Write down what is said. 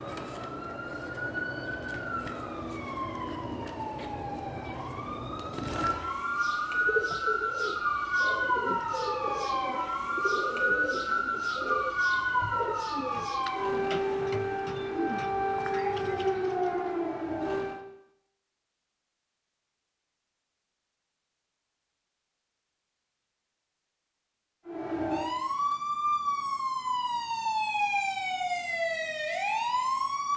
(no speech)